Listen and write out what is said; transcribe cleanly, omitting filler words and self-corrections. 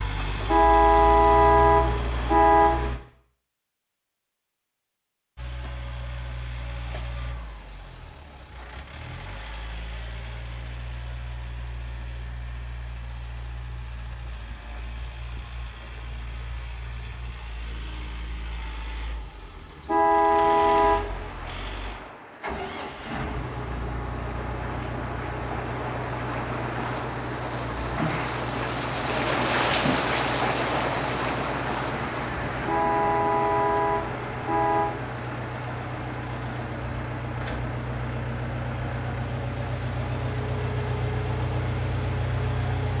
(no speech)